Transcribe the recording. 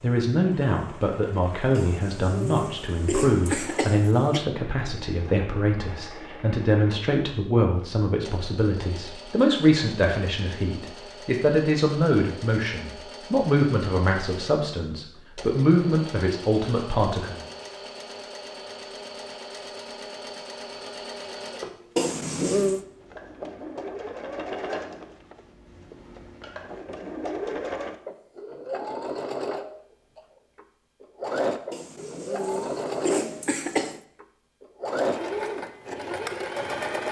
There is no doubt but that Marconi has done much to improve and enlarge the capacity of the apparatus and to demonstrate to the world some of its possibilities. The most recent definition of heat is that it is a mode of motion, not movement of a mass of substance, but movement of its ultimate particle.